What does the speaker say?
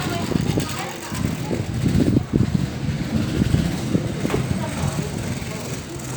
(no speech)